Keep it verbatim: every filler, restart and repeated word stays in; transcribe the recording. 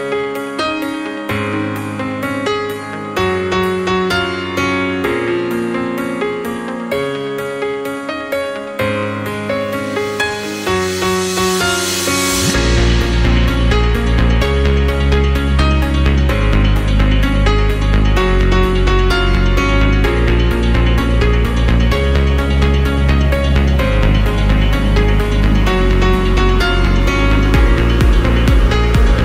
(no speech)